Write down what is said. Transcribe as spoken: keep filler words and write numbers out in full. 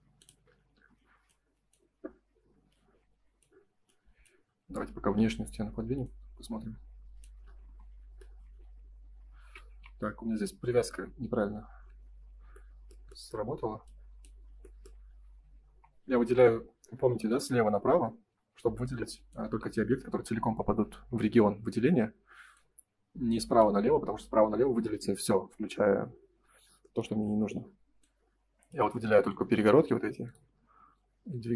Давайте пока внешнюю стену подвинем, посмотрим. Так, у меня здесь привязка неправильно сработала. Я выделяю, помните, да, слева направо, чтобы выделить а, только те объекты, которые целиком попадут в регион выделения. Не справа налево, потому что справа налево выделится все, включая то, что мне не нужно. Я вот выделяю только перегородки вот эти.